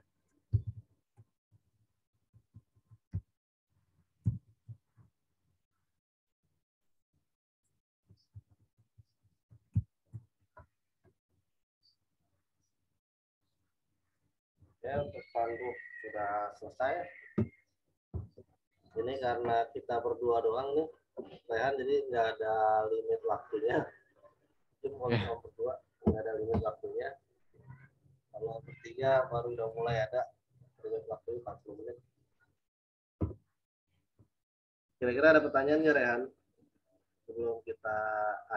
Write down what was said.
Ya, untuk spanduk sudah selesai. Ini karena kita berdua doang nih, Rehan, jadi nggak ada limit waktunya. Itu kalau berdua nggak ada limit waktunya. Kalau bertiga baru udah mulai ada limit waktunya 40 menit. Kira-kira ada pertanyaan nggak, Rehan? Sebelum kita